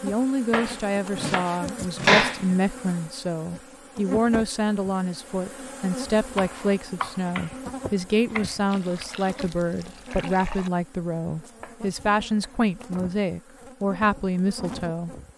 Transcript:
The only ghost I ever saw was dressed in Mechlin, so he wore no sandal on his foot and stepped like flakes of snow. His gait was soundless like the bird, but rapid like the roe. His fashions quaint, mosaic, or haply mistletoe.